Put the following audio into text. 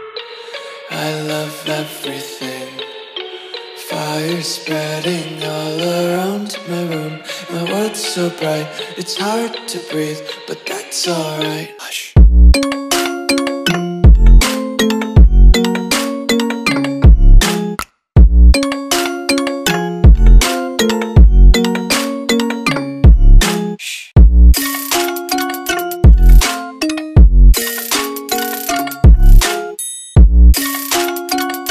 I love everything. Fire spreading all around my room. My world's so bright, it's hard to breathe, but that's alright. Hush.